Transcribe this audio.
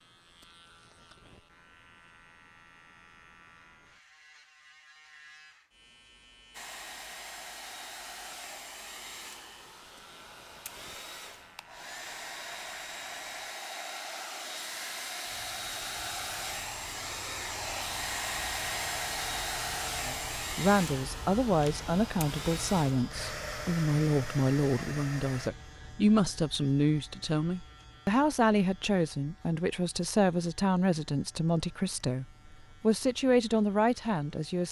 Randall's otherwise unaccountable silence. Oh my lord, wronged Isaac. You must have some news to tell me. The house Ali had chosen, and which was to serve as a town residence to Monte Cristo, was situated on the right hand as you